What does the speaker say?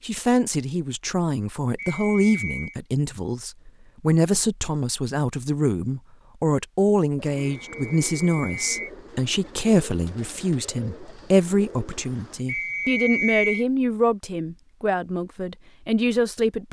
She fancied he was trying for it the whole evening at intervals, whenever Sir Thomas was out of the room or at all engaged with Mrs. Norris, and she carefully refused him every opportunity. You didn't murder him, you robbed him, growled Mogford, and you shall sleep at